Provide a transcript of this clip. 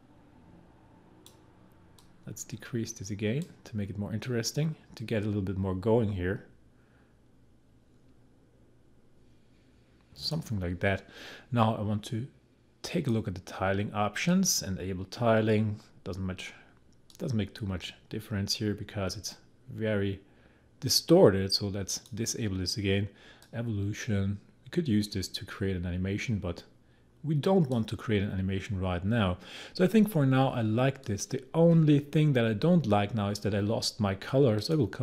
Let's decrease this again to make it more interesting, to get a little bit more going here. Something like that. Now I want to take a look at the tiling options. Enable tiling. Doesn't make too much difference here because it's very distorted. So let's disable this again. Evolution. We could use this to create an animation, but we don't want to create an animation right now. So I think for now I like this. The only thing that I don't like now is that I lost my color. So I will